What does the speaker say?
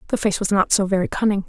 The face was not so very cunning.